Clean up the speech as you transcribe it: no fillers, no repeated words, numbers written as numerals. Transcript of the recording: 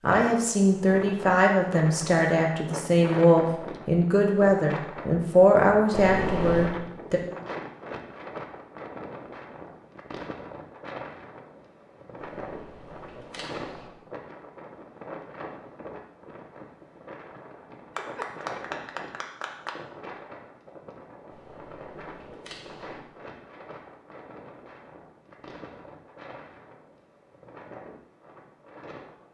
I have seen 35 of them start after the same wolf in good weather, and 4 hours afterward,